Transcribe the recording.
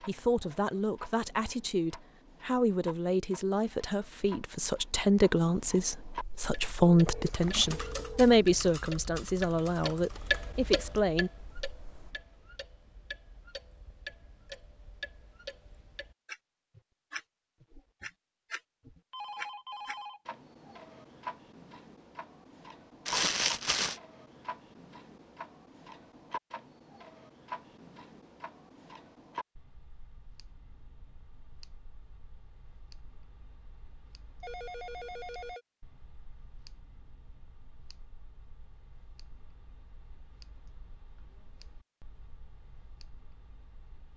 He thought of that look, that attitude, how he would have laid his life at her feet for such tender glances, such fond detention. There may be circumstances, I'll allow, that, if explained...